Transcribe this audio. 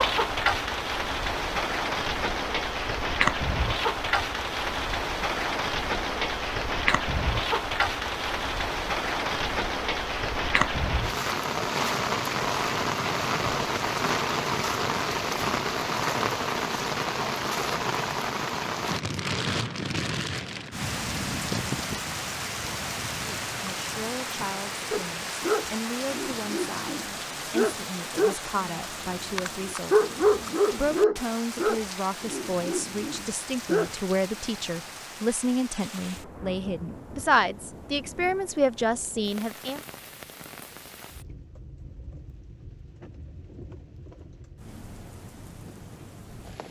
And wheeled to one side. Instantly it was caught up by 2 or 3 soldiers. The broken tones of his raucous voice reached distinctly to where the teacher, listening intently, lay hidden. Besides, the experiments we have just seen have